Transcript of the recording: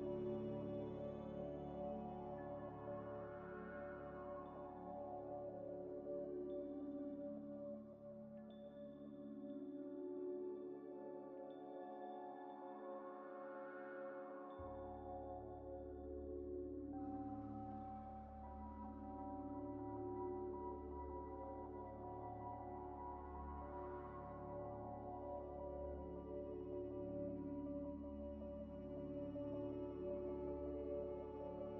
(no speech)